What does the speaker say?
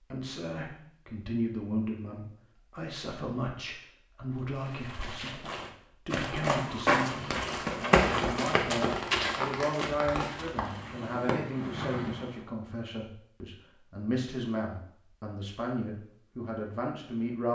"And, sir," continued the wounded man, "I suffer much, and would like, if possible, to be carried to St. London." "My friend, I would rather die in a prison than have anything to say to such a confessor," and missed his man; and the Spaniard, who had advanced to meet Raoul,